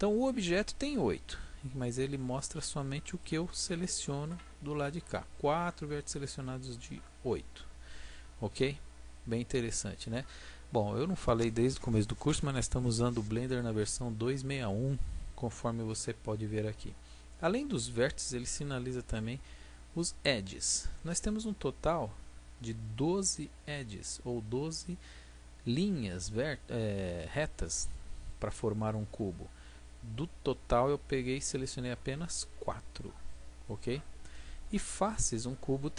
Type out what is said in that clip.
Então o objeto tem 8, mas ele mostra somente o que eu seleciono do lado de cá. 4 vértices selecionados de 8. Ok? Bem interessante, né? Bom, eu não falei desde o começo do curso, mas nós estamos usando o Blender na versão 2.61, conforme você pode ver aqui. Além dos vértices, ele sinaliza também os edges. Nós temos um total de 12 edges, ou 12 linhas retas para formar um cubo. Do total eu peguei e selecionei apenas 4, ok? E faces, um cubo